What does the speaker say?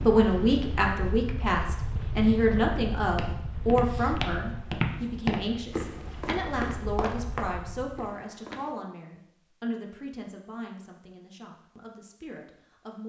But when a week after week passed, and he heard nothing of or from her, he became anxious, and at last lowered his pride so far as to call on Mary, under the pretence of buying something in the shop of the spirit of